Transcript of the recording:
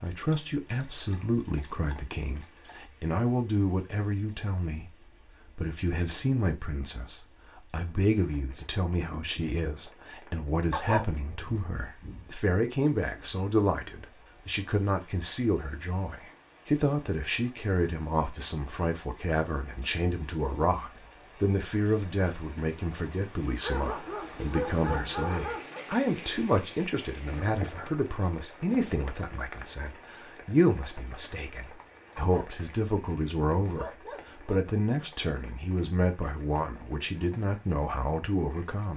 "I trust you absolutely," cried the King, "and I will do whatever you tell me. But if you have seen my Princess, I beg of you to tell me how she is, and what is happening to her." The Fairy came back so delighted that she could not conceal her joy. She thought that if she carried him off to some frightful cavern and chained him to a rock, then the fear of death would make him forget Bellissima and become her slave. "I am too much interested in the matter for her to promise anything without my consent. You must be mistaken." He hoped his difficulties were over, but at the next turning he was met by one which he did not know how to overcome.